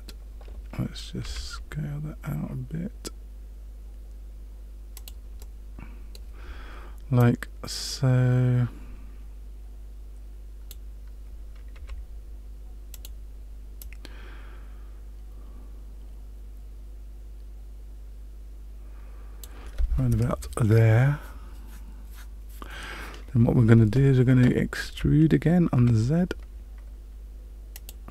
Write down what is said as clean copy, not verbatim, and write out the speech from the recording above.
Let's just scale that out a bit. Like so. Around about there. Then what we're going to do is we're going to extrude again on the Z.